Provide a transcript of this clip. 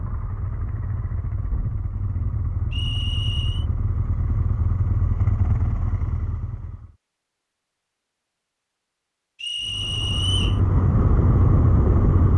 (no speech)